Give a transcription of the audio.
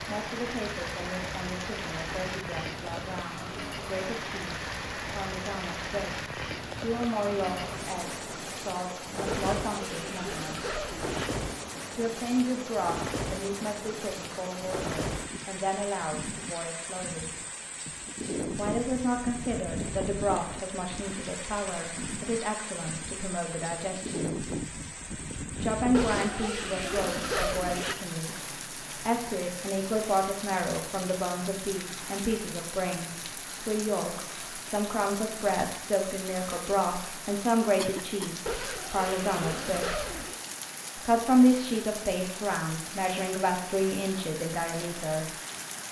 Most of the cases for malnutrition are 30 grams per gram of grated cheese, Parmesan or spread, 2 or more yolks, eggs, salt, and small quantities of nothing. To obtain good broth, the meat must be cooked in cold water and then allowed to boil slowly. While it is not considered that the broth has much nutritive power, it is excellent to promote the digestion. Chop and grind pieces of roast or boiled chicken meat. Extract an equal part of marrow from the bones of beef and pieces of brain, 3 yolks, some crumbs of bread soaked in milk or broth, and some grated cheese, Parmesan or spread. Cut from this sheet of paste round, measuring about 3 inches in diameter.